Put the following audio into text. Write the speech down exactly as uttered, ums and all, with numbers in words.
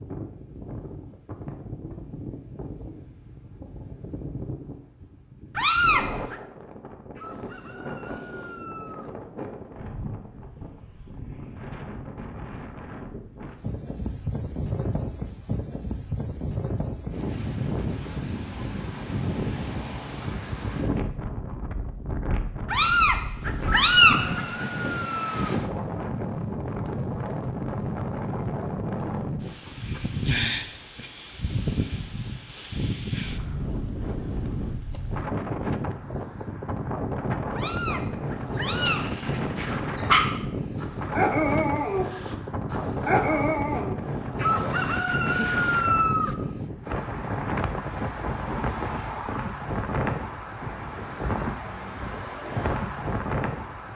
(no speech)